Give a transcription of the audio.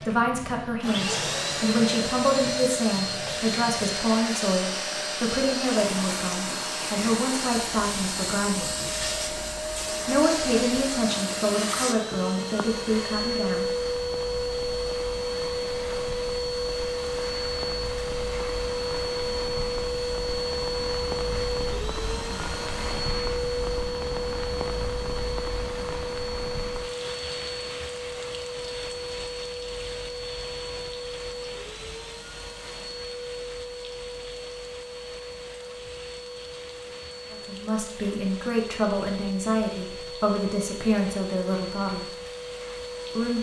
The vines cut her hands, and when she tumbled into the sand, her dress was torn and soiled, her pretty hair ribbon was gone, and her once white stockings were grimy. No one paid any attention to the little colored girl in the faded blue cotton gown. Must be in great trouble and anxiety over the disappearance of their little daughter.